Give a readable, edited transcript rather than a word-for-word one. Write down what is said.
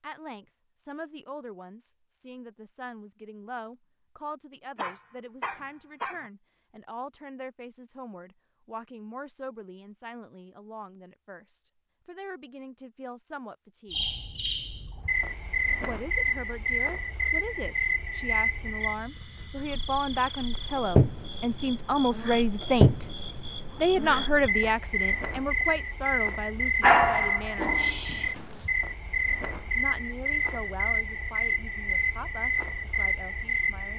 At length some of the older ones, seeing that the sun was getting low, called to the others that it was time to return, and all turned their faces homeward, walking more soberly and silently along than at first, for they were beginning to feel somewhat fatigued. "What is it, Herbert dear? What is it?" she asked in alarm, for he had fallen back on his pillow and seemed almost ready to faint. They had not heard of the accident, and were quite startled by Lucy's excited manner. "Not nearly so well as a quiet evening with Papa," replied Elsie, smiling.